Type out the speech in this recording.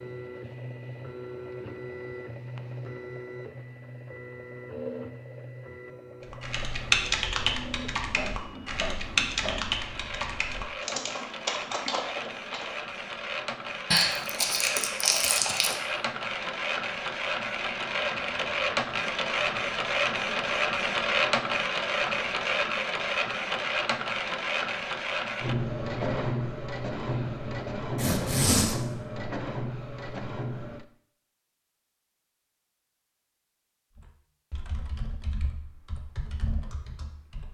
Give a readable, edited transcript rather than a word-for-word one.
(no speech)